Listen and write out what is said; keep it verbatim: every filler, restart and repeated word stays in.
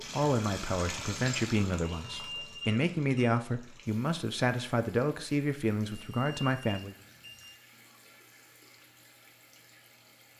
all in my power to prevent your being other ones. In making me the offer, you must have satisfied the delicacy of your feelings with regard to my family.